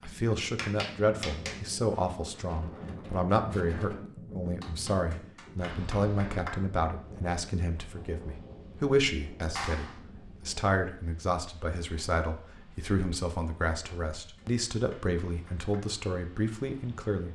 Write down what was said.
I feel shooken up dreadful. He's so awful strong. But I'm not very hurt, only I'm sorry, and I've been telling my captain about it and asking him to forgive me. Who is she? Asked Teddy. As tired and exhausted by his recital, he threw himself on the grass to rest. He stood up bravely and told the story briefly and clearly.